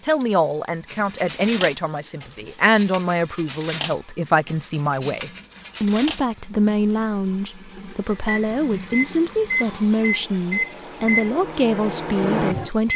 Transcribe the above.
Tell me all, and count at any rate on my sympathy, and on my approval and help, if I can see my way." And went back to the main lounge. The propeller was instantly set in motion, and the log gave off speed as 20